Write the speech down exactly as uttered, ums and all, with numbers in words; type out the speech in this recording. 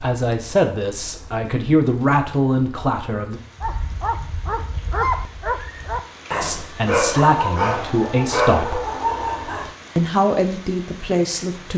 As I said this, I could hear the rattle and clatter of the and slacking to a stop. And how empty the place looked to